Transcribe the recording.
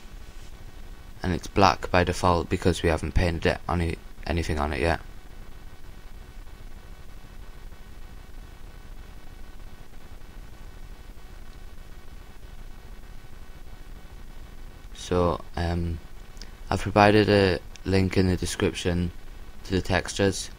and it's black by default because we haven't painted anything on it yet. So I've provided a link in the description to the textures.